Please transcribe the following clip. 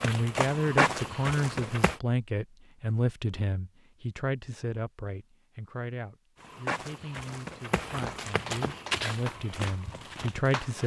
When we gathered up the corners of his blanket and lifted him, he tried to sit upright and cried out, "You're taking me to the front, aren't you?" and lifted him. He tried to sit